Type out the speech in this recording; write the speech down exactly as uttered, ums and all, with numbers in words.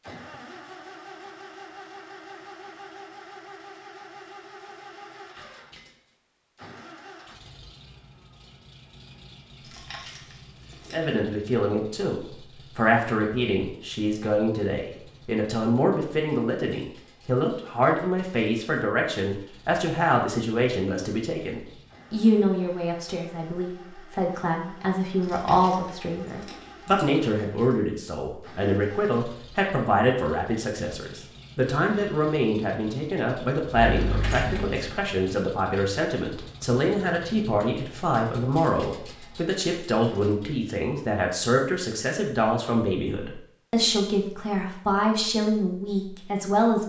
Evidently feeling it too, for after repeating "She's going today" in a tone more befitting the litany, he looked hard in my face for direction as to how the situation was to be taken. "You know your way upstairs, I believe," said Clem, as if he were all but a stranger. But nature had ordered it so, and a requital had provided for rapid successors. The time that remained had been taken up by the planning of practical expressions of the popular sentiment. Selina had a tea party at five on the morrow, with the cheap dull wooden tea things that had served her successive dolls from babyhood. "She'll give Clara five shilling a week, as well as